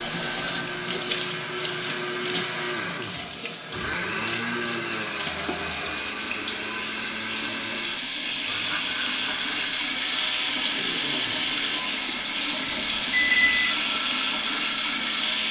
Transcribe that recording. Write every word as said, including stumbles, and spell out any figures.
(no speech)